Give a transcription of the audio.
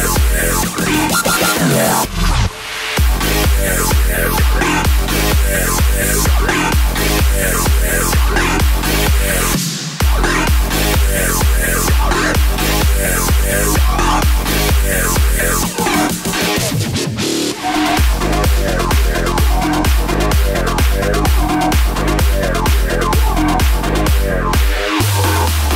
(no speech)